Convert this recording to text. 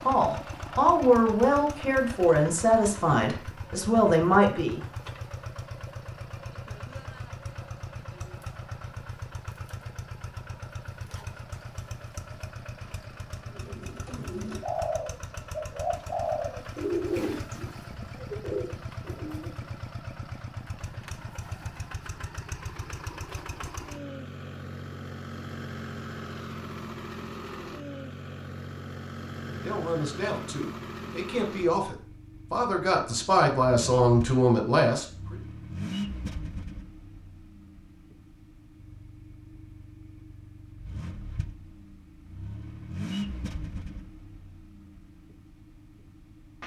All were well cared for and satisfied, as well they might be. They'll run us down, too. It can't be often. Father got the spyglass on to him at last.